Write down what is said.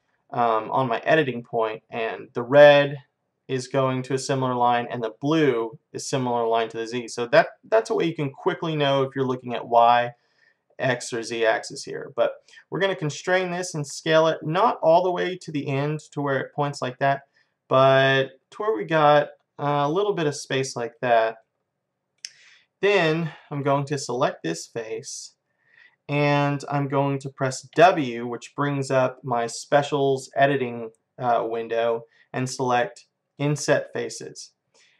on my editing point, and the red is going to a similar line and the blue is similar line to the Z. So that's a way you can quickly know if you're looking at Y, X, or Z axis here. But we're going to constrain this and scale it not all the way to the end to where it points like that, but to where we got a little bit of space like that. Then I'm going to select this face and I'm going to press W, which brings up my specials editing window, and select Inset Faces.